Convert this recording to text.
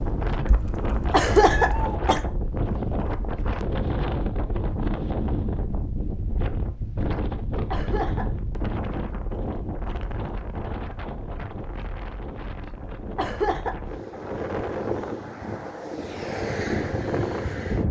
(no speech)